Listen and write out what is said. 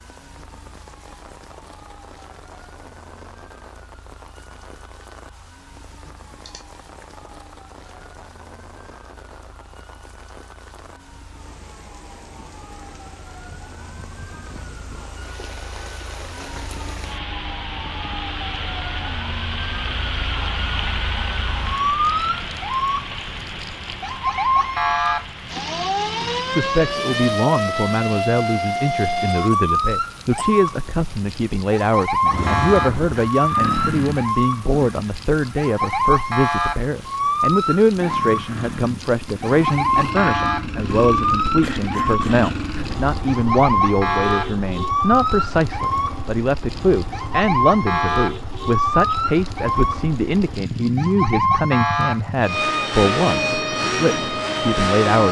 Suspects it will be long before Mademoiselle loses interest in the Rue de la Paix. Lucia is accustomed to keeping late hours with me. Have you ever heard of a young and pretty woman being bored on the third day of her first visit to Paris? And with the new administration had come fresh decorations and furnishing, as well as a complete change of personnel. Not even one of the old waiters remained. Not precisely, but he left a clue, and London to boot, with such haste as would seem to indicate he knew his cunning hand had, for once, slipped, keeping late hours